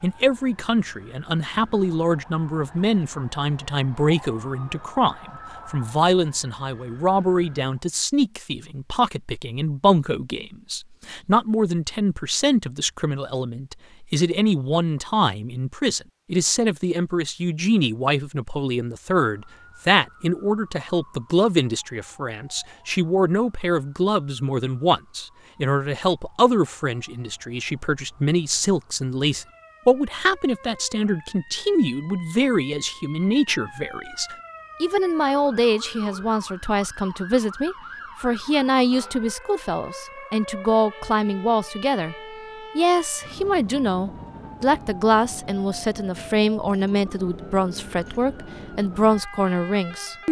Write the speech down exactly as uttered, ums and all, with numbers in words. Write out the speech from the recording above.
In every country, an unhappily large number of men from time to time break over into crime, from violence and highway robbery down to sneak thieving, pocket-picking, and bunco games. Not more than ten percent of this criminal element is at any one time in prison. It is said of the Empress Eugenie, wife of Napoleon the Third, that, in order to help the glove industry of France, she wore no pair of gloves more than once. In order to help other French industries, she purchased many silks and laces. What would happen if that standard continued would vary as human nature varies. Even in my old age, he has once or twice come to visit me, for he and I used to be schoolfellows, and to go climbing walls together. Yes, he might do know. Lacked the glass and was set in a frame ornamented with bronze fretwork and bronze corner rings.